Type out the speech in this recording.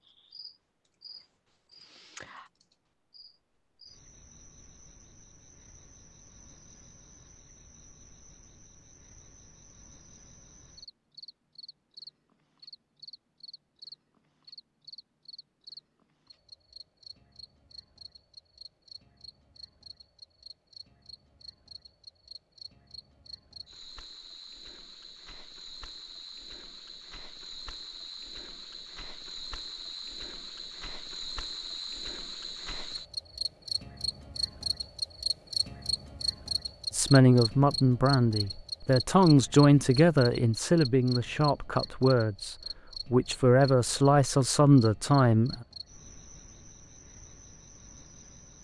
Smelling of mutton brandy. Their tongues join together in syllabing the sharp-cut words, which forever slice asunder time